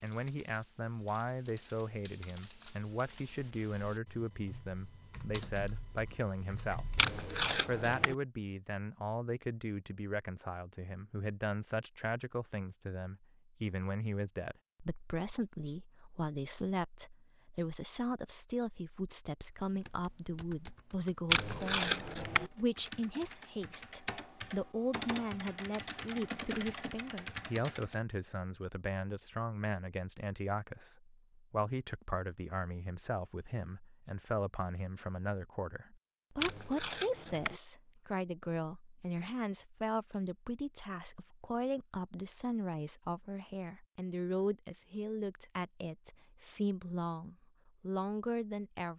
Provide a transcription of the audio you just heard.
And when he asked them why they so hated him, and what he should do in order to appease them, they said, by killing himself; for that it would be then all they could do to be reconciled to him, who had done such tragical things to them, even when he was dead. But presently, while they slept, there was a sound of stealthy footsteps coming up the wood. It was a gold coin, which in his haste the old man had let slip through his fingers. He also sent his sons with a band of strong men against Antiochus, while he took part of the army himself with him, and fell upon him from another quarter. "But what is this?" cried the girl, and her hands fell from the pretty task of coiling up the sunrise of her hair, and the road as he looked at it seemed long, longer than ever.